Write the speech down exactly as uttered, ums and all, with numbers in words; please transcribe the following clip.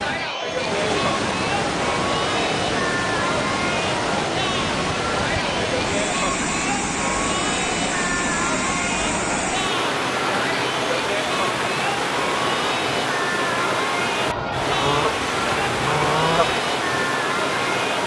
(no speech)